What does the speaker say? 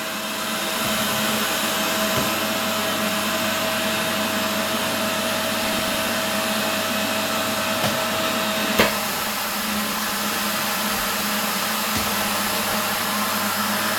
(no speech)